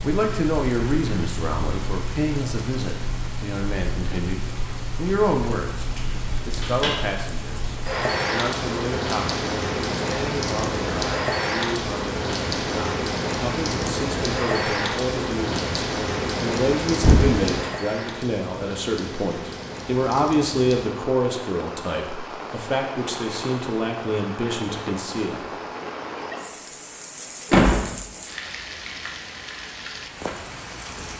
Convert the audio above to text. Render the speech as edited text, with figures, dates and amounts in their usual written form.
We'd like to know your reason, Mr. Romilly, for paying us a visit, the young man continued. In your own words. His fellow passengers, an unfamiliar topic, were standing about the yard, reading articles of economy. Nothing had since been heard during all the evenings, and arrangements had been made to drag the canal at a certain point. They were obviously of the chorus girl type, a fact which they seemed to lack the ambition to conceal.